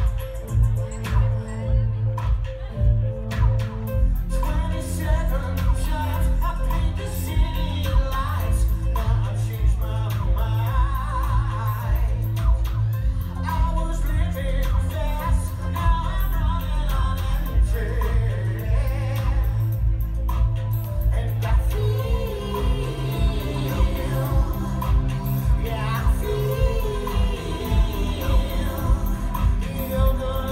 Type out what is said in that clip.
(no speech)